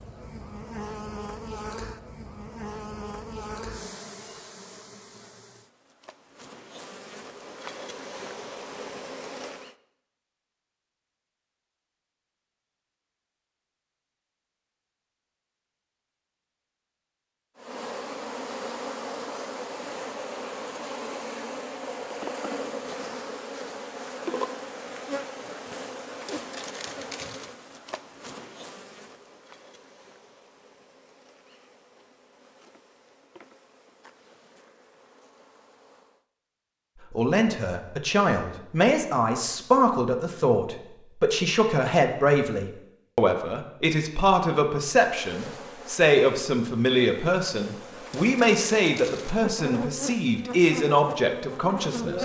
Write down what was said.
Or lent her a child. Maya's eyes sparkled at the thought, but she shook her head bravely. However, it is part of a perception, say of some familiar person. We may say that the person perceived is an object of consciousness.